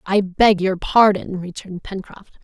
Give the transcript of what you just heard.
"I beg your pardon," returned Pencroft.